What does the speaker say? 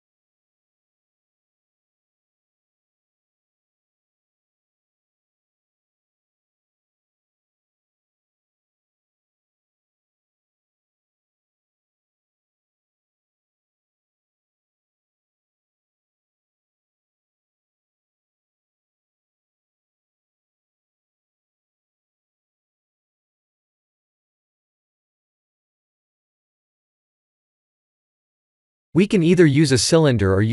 We can either use a cylinder or